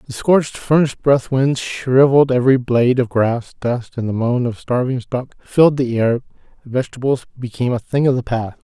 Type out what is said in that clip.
The scorched furnace-breath winds shriveled every blade of grass, dust, and the moan of starving stock filled the air. Vegetables became a thing of the past.